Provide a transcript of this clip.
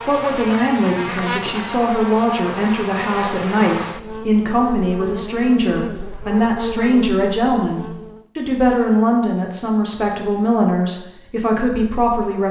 What would the landlady think if she saw her lodger enter the house at night in company with a stranger, and that stranger a gentleman? I should do better in London at some respectable milliner's, if I could be properly